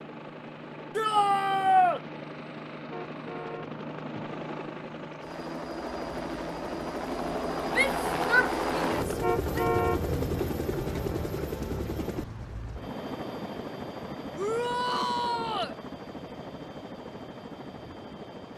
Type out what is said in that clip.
(no speech)